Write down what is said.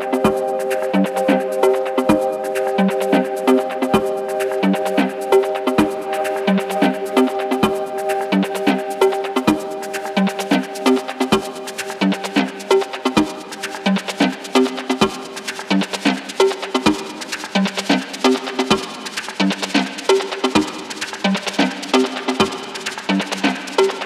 (no speech)